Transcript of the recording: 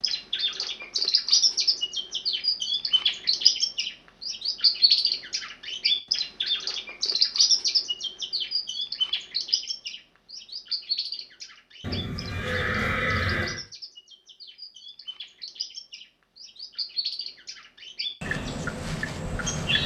(no speech)